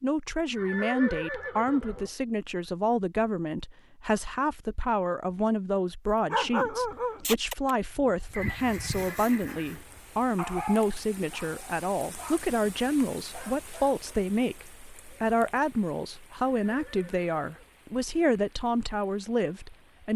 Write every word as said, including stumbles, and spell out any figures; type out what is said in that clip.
No Treasury mandate, armed with the signatures of all the government, has half the power of one of those broad sheets, which fly forth from hence so abundantly, armed with no signature at all. Look at our generals, what faults they make. At our admirals, how inactive they are. It was here that Tom Towers lived,